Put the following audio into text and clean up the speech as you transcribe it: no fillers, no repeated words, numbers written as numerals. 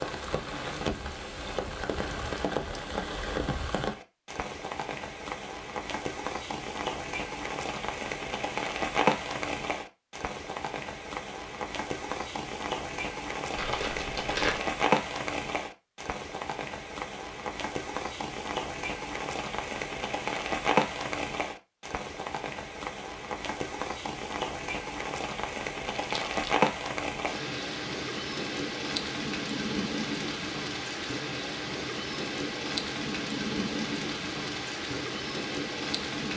(no speech)